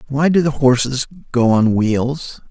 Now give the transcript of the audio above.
Why do the horses go on wheels?